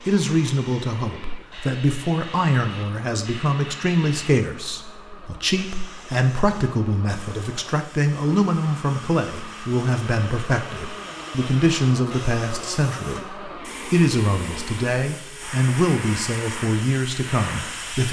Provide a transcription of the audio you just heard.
It is reasonable to hope that before iron ore has become extremely scarce, a cheap and practicable method of extracting aluminum from clay will have been perfected. The conditions of the past century. It is erroneous today and will be so for years to come.